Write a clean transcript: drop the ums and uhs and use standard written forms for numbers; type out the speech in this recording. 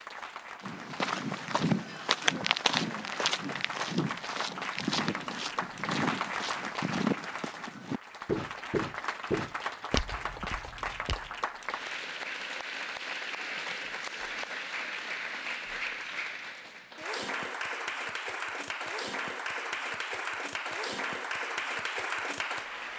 (no speech)